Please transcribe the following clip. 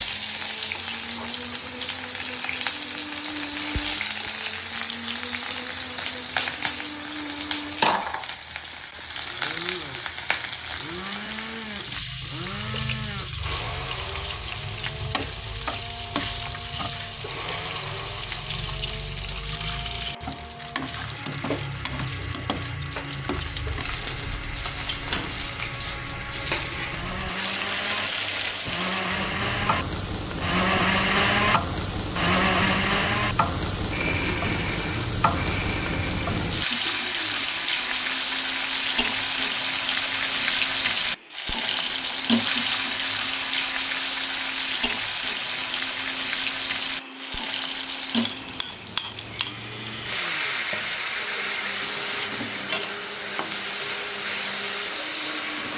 (no speech)